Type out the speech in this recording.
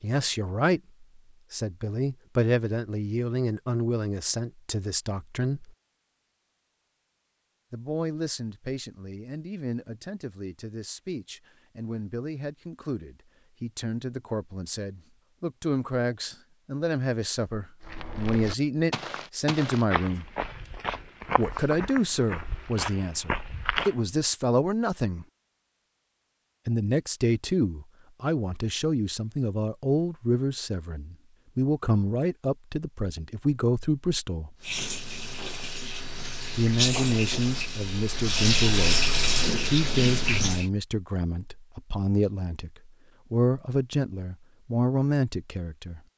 "Yes, you're right," said Billy, but evidently yielding an unwilling assent to this doctrine. The boy listened patiently and even attentively to this speech, and when Billy had concluded, he turned to the corporal and said, "Look to him, Craggs, and let him have his supper, and when he has eaten it, send him to my room." "What could I do, sir?" was the answer. "It was this fellow or nothing." "And the next day, too, I want to show you something of our old River Severn. We will come right up to the present if we go through Bristol." The imaginations of Mr. Winterlope, 2 days behind Mr. Grammont upon the Atlantic, were of a gentler, more romantic character.